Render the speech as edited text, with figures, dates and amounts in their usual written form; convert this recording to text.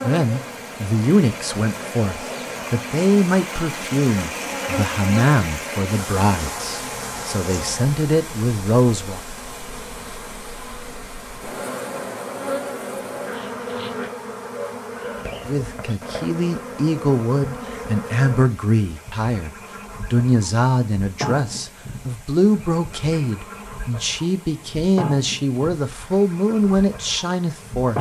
Then the eunuchs went forth, that they might perfume the hammam for the brides. So they scented it with rose water. With kakili, eagle wood, and ambergris pyre, Dunyazad in a dress of blue brocade, and she became as she were the full moon when it shineth forth.